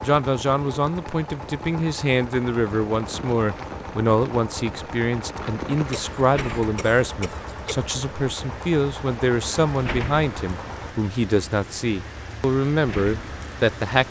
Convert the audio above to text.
Jean Valjean was on the point of dipping his hand in the river once more, when all at once he experienced an indescribable embarrassment, such as a person feels when there is someone behind him whom he does not see. You will remember that the hack